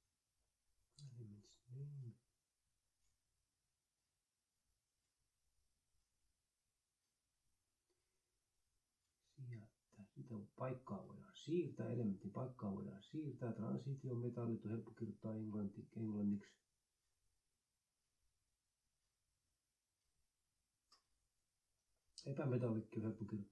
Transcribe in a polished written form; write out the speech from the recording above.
name its name. Sitä paikkaa voidaan siirtää, elementin paikkaa voidaan siirtää. Transitiometallit on helppo kirjoittaa englanniksi. Epämetallikki on helppo kirjoittaa